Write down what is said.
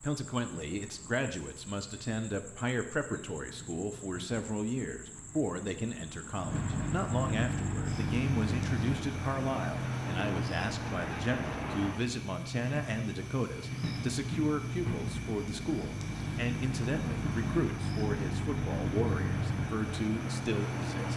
Consequently, its graduates must attend a higher preparatory school for several years before they can enter college. Not long afterward, the game was introduced at Carlisle, and I was asked by the general to visit Montana and the Dakotas to secure pupils for the school, and incidentally, recruits for his football warriors, referred to still exist.